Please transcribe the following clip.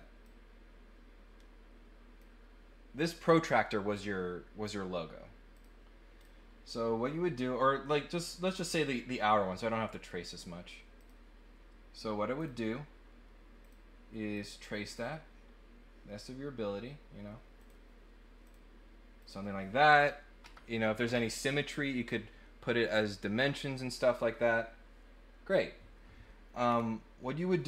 this protractor was your logo. So what you would do, or like let's just say the outer one, so I don't have to trace as much. So what I would do is trace that, best of your ability, you know, something like that. You know, if there's any symmetry, you could put it as dimensions and stuff like that. Great. What you would do